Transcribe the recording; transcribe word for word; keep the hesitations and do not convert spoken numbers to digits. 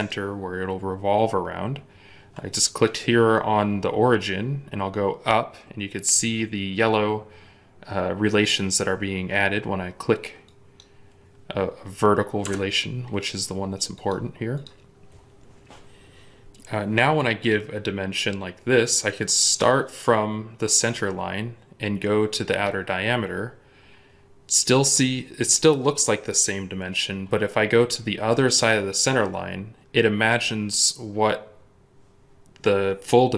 center where it'll revolve around. I just clicked here on the origin and I'll go up, and you can see the yellow uh, relations that are being added when I click a, a vertical relation, which is the one that's important here. Uh, now when I give a dimension like this, I could start from the center line and go to the outer diameter. Still see, it still looks like the same dimension, but if I go to the other side of the center line, it imagines what the full